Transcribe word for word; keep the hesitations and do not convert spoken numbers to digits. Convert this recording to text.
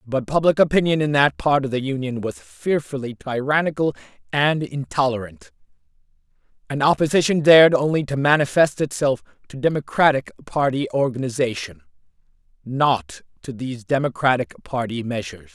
But public opinion in that part of the Union was fearfully tyrannical and intolerant. And opposition dared only to manifest itself to Democratic Party organization, not to these Democratic Party measures.